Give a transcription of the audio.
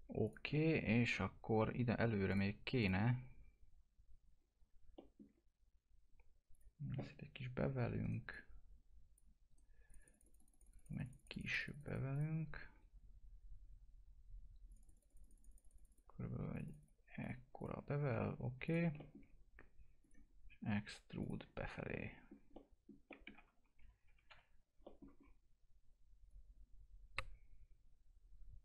Oké, és akkor ide előre még kéne. Ezt egy kis bevelünk. Egy kis bevelünk. Körülbelül egy ekkora bevel, oké. És extrude befelé.